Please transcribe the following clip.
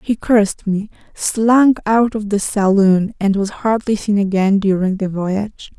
He cursed me, slunk out of the saloon, and was hardly seen again during the voyage.